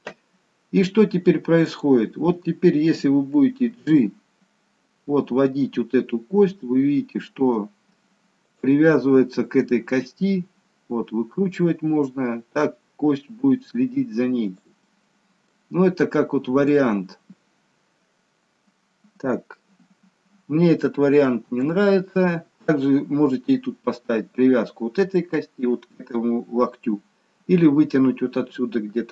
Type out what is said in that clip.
И что теперь происходит? Вот теперь, если вы будете G вот вводить вот эту кость, вы видите, что привязывается к этой кости. Вот выкручивать можно, так кость будет следить за ней. Ну это как вот вариант. Так, мне этот вариант не нравится. Также можете и тут поставить привязку вот этой кости, вот к этому локтю. Или вытянуть вот отсюда где-то